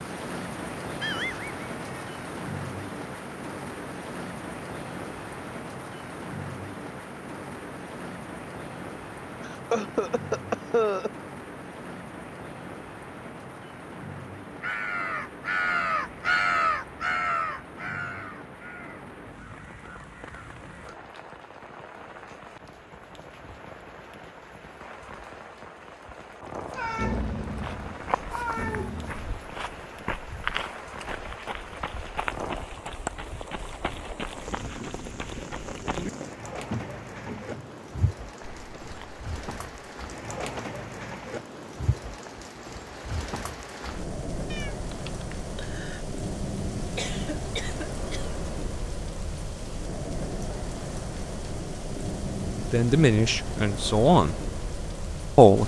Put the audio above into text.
Then diminish, and so on. Oh.